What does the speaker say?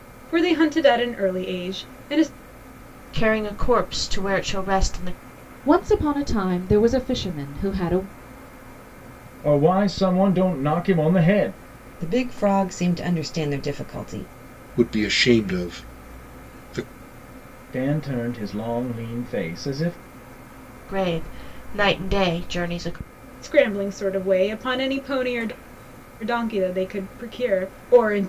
for they hunted at an early age, and carrying a corpse to where it shall rest in the... Once upon a time there was a fisherman who had a... Or why someone don't knock him on the head. The big frog seemed to understand their difficulty. Would be ashamed of. Dan turned his long, lean face as if... Grave, night and day, journeys a... scrambling sort of way upon any pony or donkey that they could procure, or in